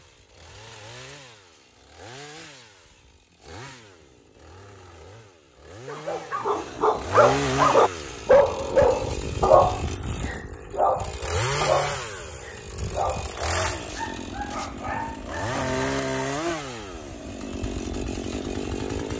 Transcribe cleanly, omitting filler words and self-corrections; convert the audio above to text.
(no speech)